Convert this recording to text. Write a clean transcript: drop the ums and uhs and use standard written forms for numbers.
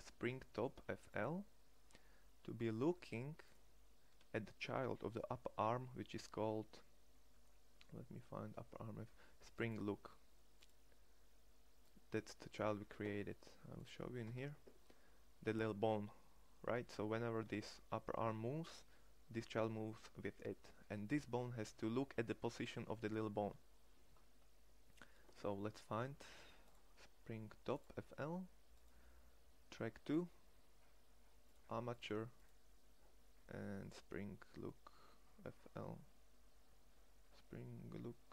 Springtop FL to be looking at the child of the upper arm, which is called, let me find upper arm, Spring Look. That's the child we created. I'll show you in here. The little bone, right? So whenever this upper arm moves, this child moves with it, and this bone has to look at the position of the little bone. So let's find Springtop FL, track 2, Armature, and Spring Look FL. Spring Look